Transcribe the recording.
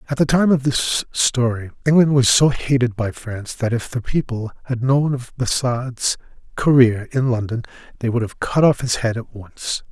At the time of this story, England was so hated by France that if the people had known of Masad's career in London, they would have cut off his head at once.